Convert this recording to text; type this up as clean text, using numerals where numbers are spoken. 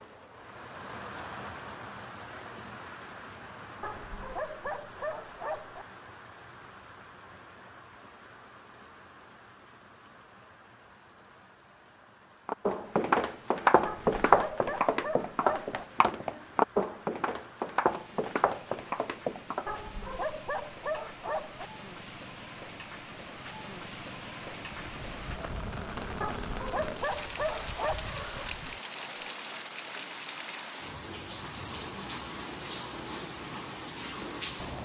(no speech)